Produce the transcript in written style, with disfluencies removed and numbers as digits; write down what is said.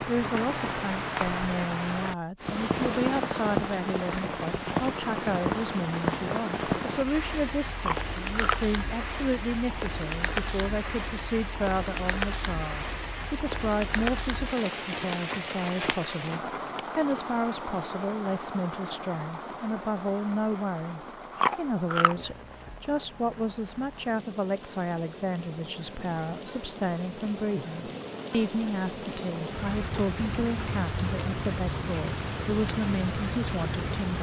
There's a lot of plants down there in the yard, and if you'll be outside about 11 o'clock, I'll chuck over as many as you like. The solution of this question was deemed absolutely necessary before they could proceed further on the trial. He prescribed more physical exercise as far as possible, and as far as possible less mental strain, and above all no worrying. In other words, just what was as much out of Alexei Alexandrovich's power as abstaining from breathing. The evening after tea, I was talking to a carpenter at the back door, who was lamenting his want of timber.